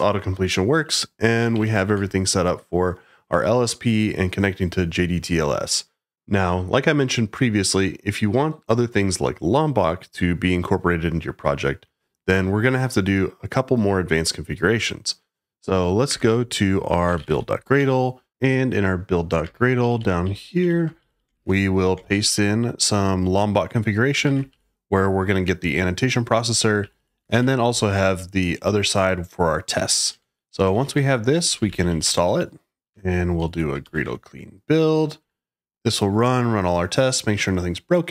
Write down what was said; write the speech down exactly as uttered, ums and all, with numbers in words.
auto completion works, and we have everything set up for our L S P and connecting to J D T L S. Now, like I mentioned previously, if you want other things like Lombok to be incorporated into your project, then we're going to have to do a couple more advanced configurations. So let's go to our build.gradle, and in our build.gradle down here, we will paste in some Lombok configuration where we're going to get the annotation processor and then also have the other side for our tests. So once we have this, we can install it, and we'll do a Gradle clean build. This will run, run all our tests, make sure nothing's broken.